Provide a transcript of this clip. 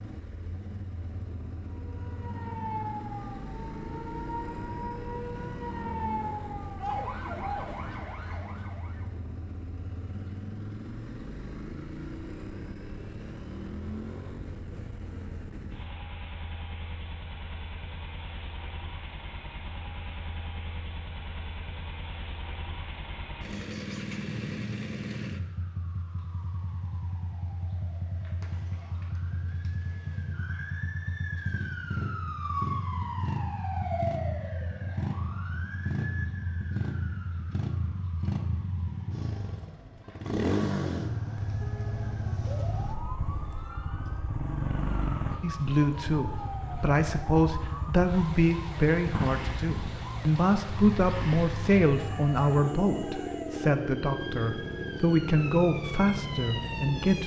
He's blue too, but I suppose that would be very hard to do. "We must put up more sails on our boat," said the doctor, "so we can go faster and get